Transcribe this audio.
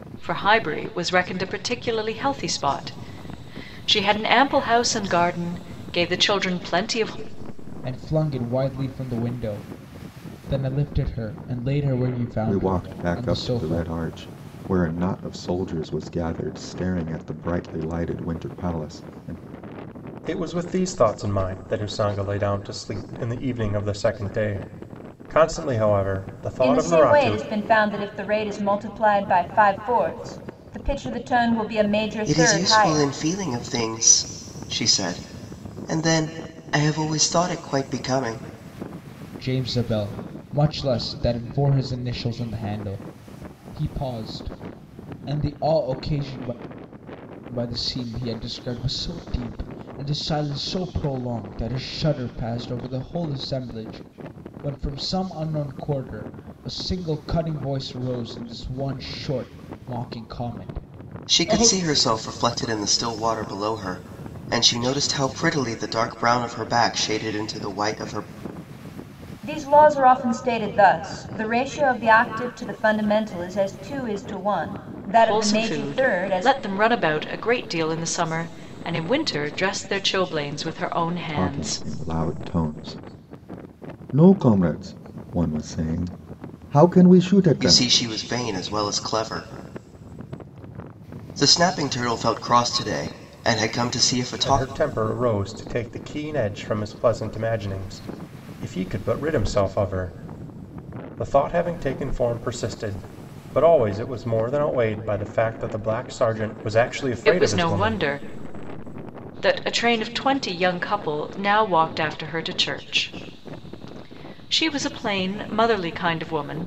for Highbury was reckoned a particularly healthy spot. She had an ample house and garden, gave the children plenty of and flung it widely from the window. Then I lifted her and laid her where you found her. We walked back up to the Red Arch, where a knot of soldiers was gathered, staring at the brightly lighted Winter Palace. It was with these thoughts in mind that Usanga lay down to sleep in the evening of the second day. Constantly, however, the thought of Naratu... In the same way, it has been found that if the rate is multiplied by 5/4, the pitch of the tone will be a major third higher. It is useful in feeling of things, she said. And then, I have always thought it quite becoming. James Zabel, much less that it bore his initials on the handle. He paused, and the awe occasioned by the scene he had described was so deep, and his silence so prolonged, that a shudder passed over the whole assemblage, when from some unknown quarter a single cutting voice arose in this one short, mocking comment. She could see herself reflected in the still water below her, and she noticed how prettily the dark brown of her back shaded into the white of her... These laws are often stated thus. The ratio of the octave to the fundamental is as 2:1. That of the major third as... Let them run about a great deal in the summer, and in winter dress their chilblains with her own hands. Talking in loud tones. No, comrades, one was saying. How can we shoot at them? You see, she was vain as well as clever. The snapping turtle felt cross today, and had come to see if a talk... Her temper arose to take the keen edge from his pleasant imaginings. If he could but rid himself of her. The thought having taken form persisted, but always it was more than outweighed by the fact that the black sergeant was actually afraid of his woman. It was no wonder that a train of 20 young couple now walked after her to church. She was a plain, motherly kind of woman,